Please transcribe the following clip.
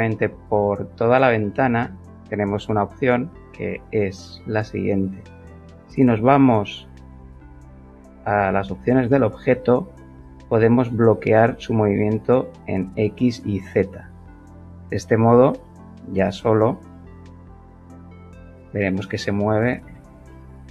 Por toda la ventana tenemos una opción que es la siguiente. Si nos vamos a las opciones del objeto, podemos bloquear su movimiento en X y Z. De este modo, ya solo veremos que se mueve